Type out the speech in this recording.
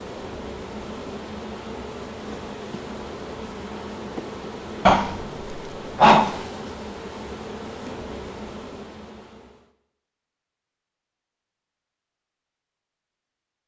(no speech)